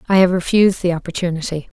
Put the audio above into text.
I have refused the opportunity.